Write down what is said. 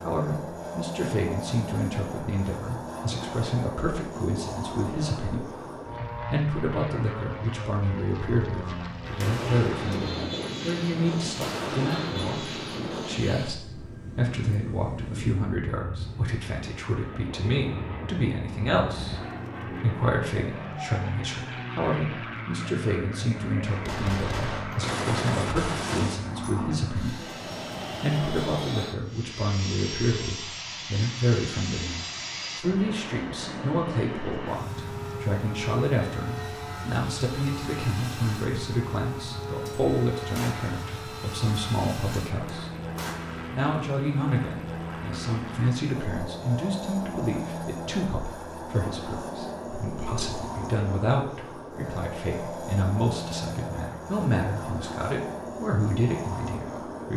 However, Mr. Fagin seemed to interpret the endeavor as expressing a perfect coincidence with his opinion, and put about the liquor which Barney reappeared with. "Where do you mean to stop tonight?" she asked, after they had walked a few hundred yards. "What advantage would it be to me to be anything else?" inquired Fagin, shrugging his shoulders. However, Mr. Fagin seemed to interpret the endeavor as expressing a perfect coincidence with his opinion, and put about the liquor which Barney reappeared with in a very friendly manner. Through these streets Noah Claypole walked, dragging Charlotte after him, now stepping into the kennel to embrace at a glance the whole external character of some small public house, now jogging on again, as some fancied appearance induced him to believe it too public for his purpose. "Couldn't possibly be done without," replied Fagin in a most decided manner. "No matter who's got it, or who did it, my dear.